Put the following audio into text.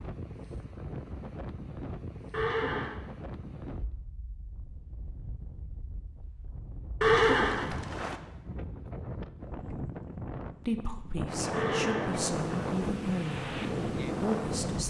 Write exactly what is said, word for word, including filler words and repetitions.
The poppies should be sown even earlier. August is